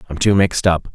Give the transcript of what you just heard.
I'm too mixed up.